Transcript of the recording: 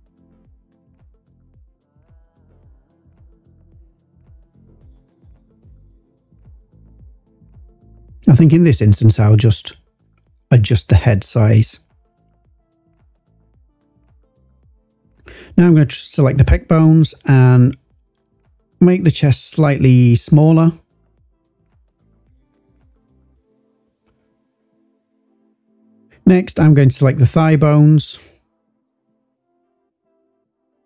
I think in this instance, I'll just adjust the head size. Now I'm going to select the pec bones and make the chest slightly smaller. Next, I'm going to select the thigh bones.